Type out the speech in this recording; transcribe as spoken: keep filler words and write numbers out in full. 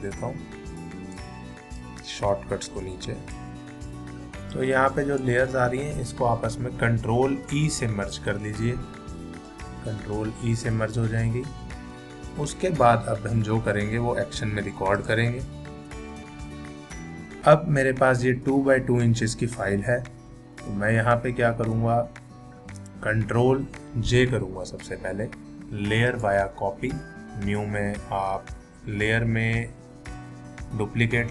देता हूँ शॉर्टकट्स को नीचे। तो यहाँ पे जो लेयर्स आ रही हैं इसको आपस में कंट्रोल ई से मर्ज कर लीजिए, कंट्रोल ई से मर्ज हो जाएंगी। उसके बाद अब हम जो करेंगे वो एक्शन में रिकॉर्ड करेंगे। अब मेरे पास ये टू बाई टू इंचज़ की फाइल है, तो मैं यहाँ पे क्या करूँगा, कंट्रोल जे करूँगा सबसे पहले, लेयर वाया कॉपी, न्यू में आप लेयर में डुप्लीकेट